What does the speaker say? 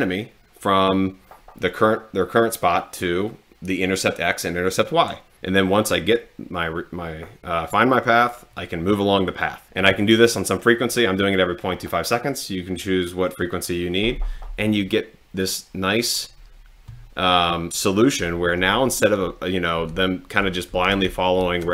enemy from their current spot to the intercept X and intercept Y. And then once I get find my path, I can move along the path. And I can do this on some frequency. I'm doing it every 0.25 seconds. You can choose what frequency you need, and you get this nice solution where now, instead of them kind of just blindly following